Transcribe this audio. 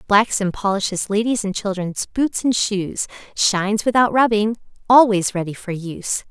Blackson polishes ladies' and children's boots and shoes, shines without rubbing, always ready for use.